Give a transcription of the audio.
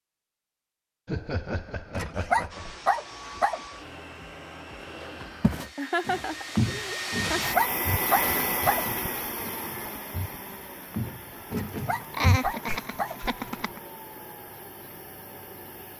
(no speech)